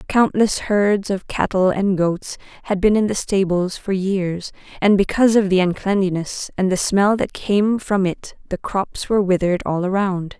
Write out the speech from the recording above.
Countless herds of cattle and goats had been in the stables for years, and because of the uncleanliness and the smell that came from it, the crops were withered all around.